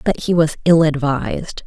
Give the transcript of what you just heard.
that he was ill-advised.